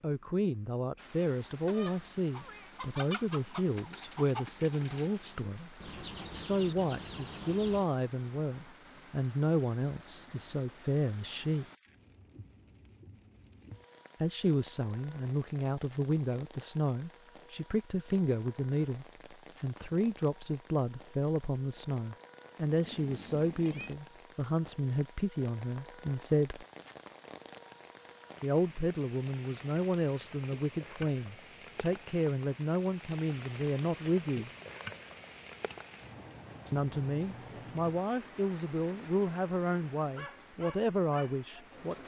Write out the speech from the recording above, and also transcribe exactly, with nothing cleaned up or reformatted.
O Queen, thou art fairest of all I see, but over the hills where the seven dwarfs dwell, Snow White is still alive and well, and no one else is so fair as she." As she was sewing and looking out of the window at the snow, she pricked her finger with the needle, and three drops of blood fell upon the snow. And as she was so beautiful, the huntsman had pity on her, and said, "The old peddler woman was no one else than the wicked Queen. Take care and let no one come in when we are not with you." And unto me, "My wife Ilsebil will have her own way, whatever I wish, whatever